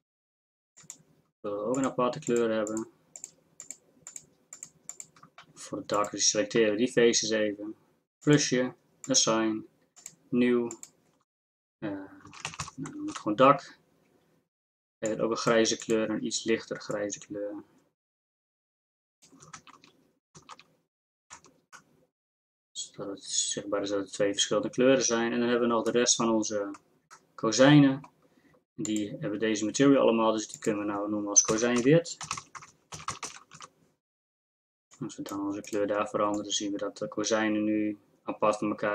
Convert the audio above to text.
Ook een aparte kleur hebben. Voor het dak selecteren we die faces even. Plusje, assign, nieuw. Dan moet gewoon dak. Ook een grijze kleur, een iets lichter grijze kleur. Zodat het zichtbaar is dat het 2 verschillende kleuren zijn. En dan hebben we nog de rest van onze kozijnen. Die hebben deze material allemaal, dus die kunnen we nou noemen als kozijnwit. Als we dan onze kleur daar veranderen, zien we dat de kozijnen nu apart van elkaar